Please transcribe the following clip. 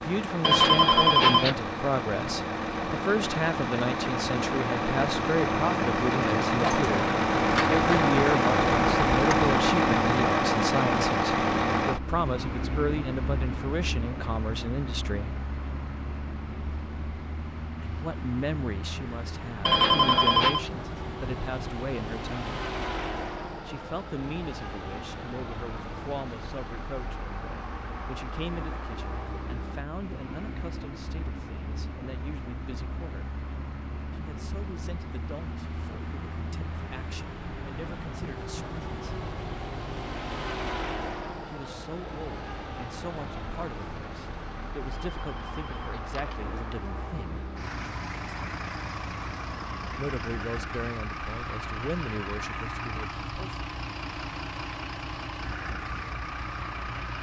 Viewed from the standpoint of inventive progress, the first half of the 19th century had passed very profitably to those who appeared. Every year marked some notable achievement in the arts and sciences, with promise of its early and abundant fruition in commerce and industry. What memories she must have of human generations that had passed away in her time! She felt the meanness of the wish come over her with a qualm of self-reproach one day, when she came into the kitchen and found an unaccustomed state of things in that usually busy quarter. She had so resented the dullness of folk who were content with action and never considered its springs. She was so old and so much a part of the place, it was difficult to think of her exactly as a living thing. Notably race-bearing on the point as to when the new worship was to be made compulsory.